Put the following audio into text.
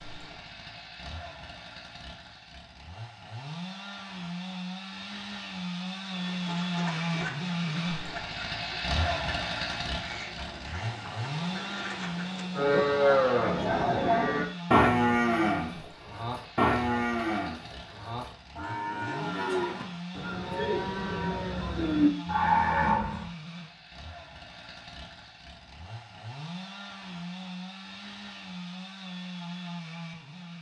(no speech)